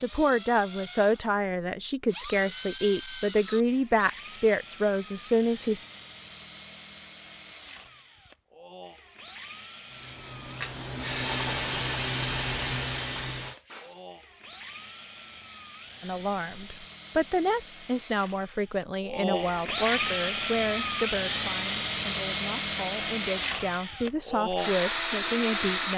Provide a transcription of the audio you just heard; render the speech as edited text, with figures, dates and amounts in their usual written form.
The poor dove was so tired that she could scarcely eat, but the greedy bat's spirits rose as soon as he alarmed. But the nest is now more frequently in a wild orchard where the bird finds an old moss hole and digs down through the soft wood, making a deep nest.